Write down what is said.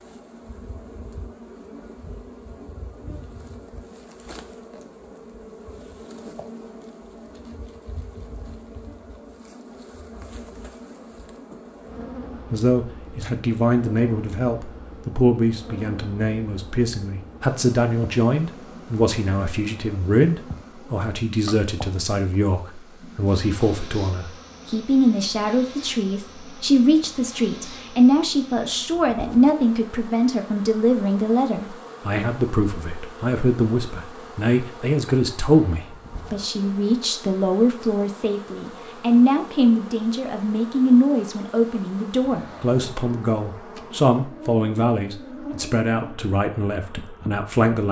As though it had divined the neighbourhood of help, the poor beast began to neigh most piercingly. Had Sir Daniel joined, and was he now a fugitive and ruined? Or had he deserted to the side of York, and was he forfeit to honour? Keeping in the shadow of the trees, she reached the street, and now she felt sure that nothing could prevent her from delivering the letter. I have the proof of it. I have heard them whisper. Nay, they as good as told me. But she reached the lower floor safely, and now came the danger of making a noise when opening the door. Close upon the goal, some, following valleys, had spread out to right and left, and outflanked the